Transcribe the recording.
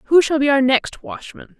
Who shall be our next watchman?